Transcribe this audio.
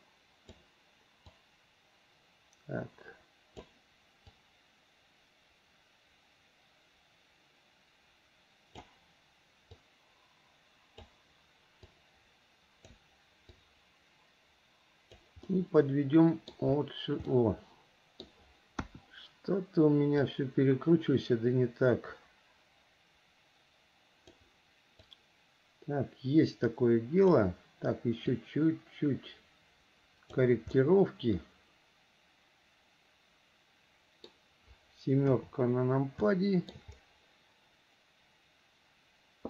Evet. И подведем вот сюда. Что-то у меня все перекручивается, да не так. Так, есть такое дело. Так, еще чуть-чуть корректировки. Семерка на нампаде.